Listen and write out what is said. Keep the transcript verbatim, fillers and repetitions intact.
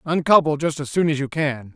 Uncouple just as soon as you can.